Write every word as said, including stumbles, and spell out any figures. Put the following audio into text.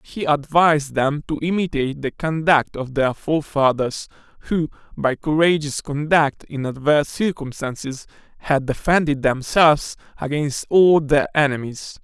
He advised them to imitate the conduct of their forefathers, who, by courageous conduct in adverse circumstances, had defended themselves against all their enemies.